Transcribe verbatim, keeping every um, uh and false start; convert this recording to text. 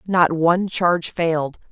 Not one charge failed.